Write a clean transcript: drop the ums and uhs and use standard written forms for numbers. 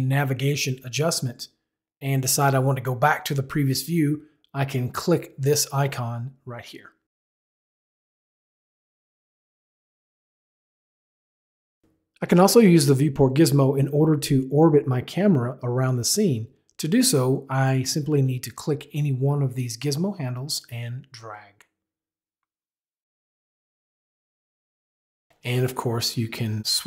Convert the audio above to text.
navigation adjustment and decide I want to go back to the previous view, I can click this icon right here. I can also use the viewport gizmo in order to orbit my camera around the scene. To do so, I simply need to click any one of these gizmo handles and drag. And of course, you can switch